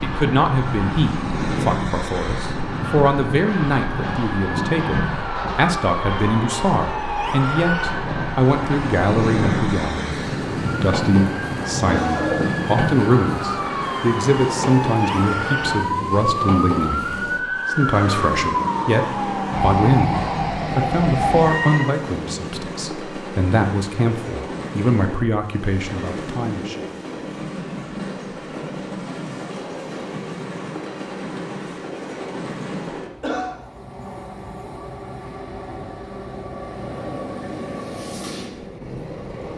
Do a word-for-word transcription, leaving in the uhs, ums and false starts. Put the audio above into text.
It could not have been he, Farquharthorus, for on the very night that Thuvia was taken, Astok had been in Bussar, and yet I went through gallery after gallery, dusty, silent, often ruins. The exhibits sometimes mere heaps of rust and lignin, sometimes fresher, yet, oddly enough, I found a far unlikelier substance, and that was camphor, even my preoccupation about the time machine.